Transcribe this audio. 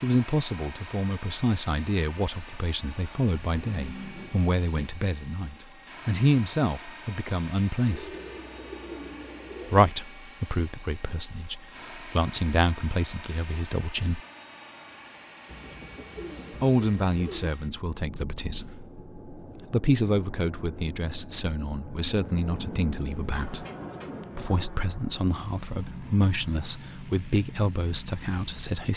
It was impossible to form a precise idea what occupations they followed by day and where they went to bed at night, and he himself had become unplaced. "Right," approved the great personage, glancing down complacently over his double chin. "Old and valued servants will take liberties. The piece of overcoat with the address sewn on was certainly not a thing to leave about." A voiced presence on the hearthrug, motionless, with big elbows stuck out, said hastily,